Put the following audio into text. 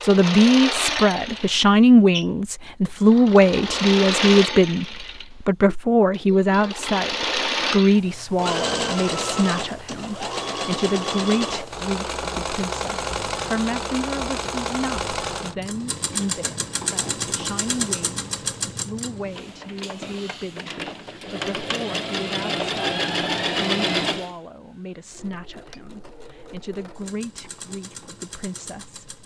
So the bee spread his shining wings and flew away to do as he was bidden. But before he was out of sight, greedy Swallow made a snatch at him, and to the great grief of the princess, her messenger was not then and there spread his shining wings and flew away to do as he was bidden. But before he was out of sight, greedy Swallow made a snatch at him, and to the great grief of the princess,